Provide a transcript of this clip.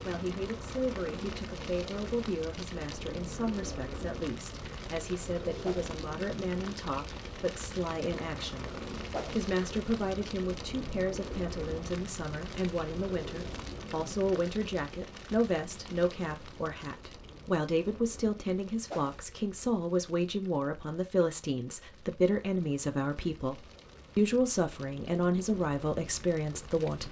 While he hated slavery, he took a favorable view of his master in some respects at least, as he said that he was a moderate man in talk, but sly in action. His master provided him with 2 pairs of pantaloons in the summer and 1 in the winter, also a winter jacket, no vest, no cap or hat. While David was still tending his flocks, King Saul was waging war upon the Philistines, the bitter enemies of our people. Usual suffering, and on his arrival experienced the want of